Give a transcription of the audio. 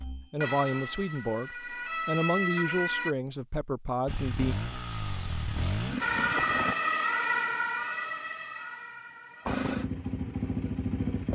and a volume of Swedenborg, and among the usual strings of pepper pods and beef.